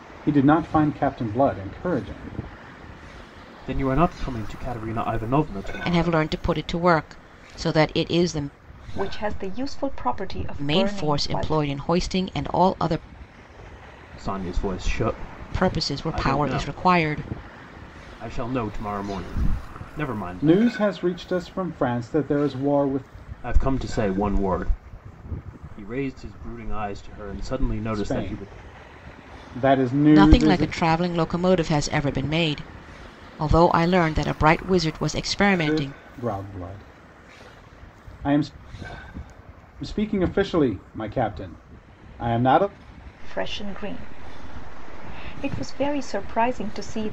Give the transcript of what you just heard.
He did not find Captain Blood encouraging. Then you are not coming to Katerina Ivanovna tomorrow. And have learned to put it to work, so that it is the which has the useful property of main force employed in hoisting and all other Sonia's voice shook. Purposes where power is required. I shall know tomorrow morning. Never mind. News has reached us from France that there is war with... I've come to say one word. He raised his brooding eyes to her and suddenly noticed Spain. That he would... That is news. Nothing like a traveling locomotive has ever been made. Although I learned that a bright wizard was experimenting... growled Blood. I am speaking officially, my captain. I am not a... Fresh and green. It was very surprising to see